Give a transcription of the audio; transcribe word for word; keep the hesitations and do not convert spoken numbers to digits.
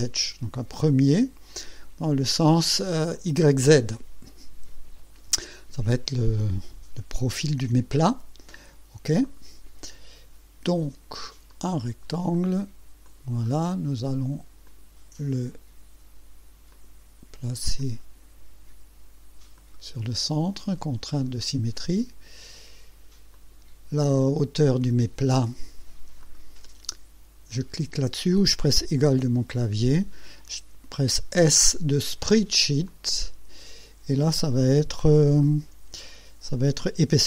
H, donc un premier, dans le sens euh, Y Z. Ça va être le, le profil du méplat. Ok. Donc, un rectangle. Voilà, nous allons le placer sur le centre, contrainte de symétrie. La hauteur du méplat, je clique là-dessus ou je presse égal de mon clavier, je presse S de spreadsheet et là ça va être ça va être épaisseur.